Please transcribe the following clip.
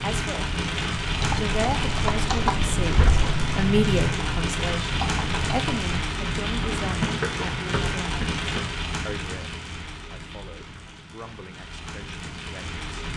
As for the rare corresponding sea, a mediated constellation, Eponine had joined the zone at the other. Oh yeah, I followed, grumbling execrations to enemies.